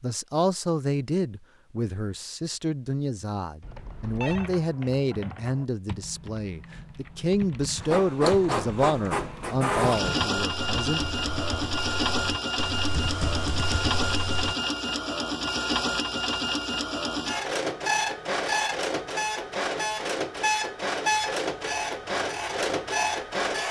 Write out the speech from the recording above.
Thus also they did with her sister Dunyazad. And when they had made an end of the display, the king bestowed robes of honor on all who were present.